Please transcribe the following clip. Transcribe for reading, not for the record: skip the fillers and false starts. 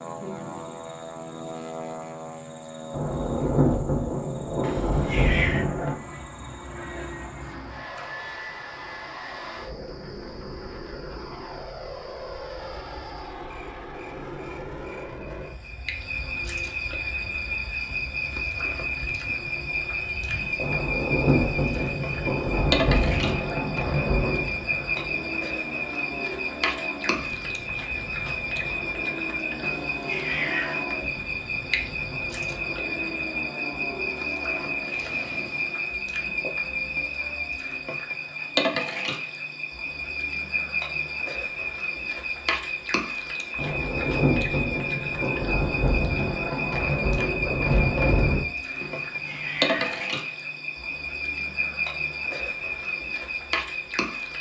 (no speech)